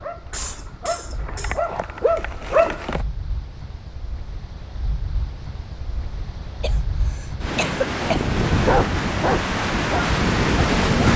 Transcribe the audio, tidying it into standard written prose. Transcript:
(no speech)